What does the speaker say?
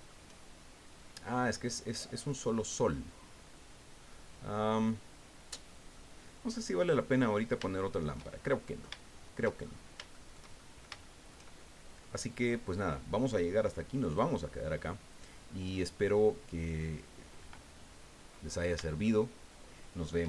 Ah, es que es un solo sol. No sé si vale la pena ahorita poner otra lámpara. Creo que no. Así que pues nada, vamos a llegar hasta aquí, nos vamos a quedar acá. Y espero que les haya servido. Nos vemos.